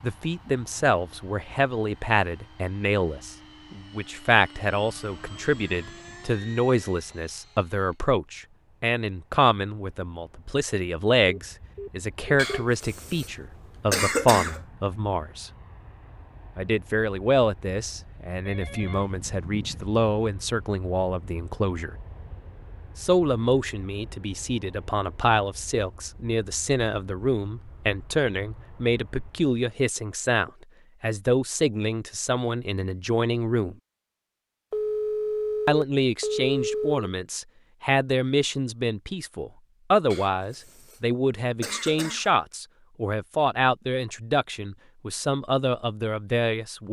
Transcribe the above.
The feet themselves were heavily padded and nailless, which fact had also contributed to the noiselessness of their approach, and in common with a multiplicity of legs, is a characteristic feature of the fauna of Mars. I did fairly well at this, and in a few moments had reached the low encircling wall of the enclosure. Sola motioned me to be seated upon a pile of silks near the center of the room, and turning, made a peculiar hissing sound, as though signaling to someone in an adjoining room. Silently exchanged ornaments had their missions been peaceful. Otherwise, they would have exchanged shots or have fought out their introduction with some other of their various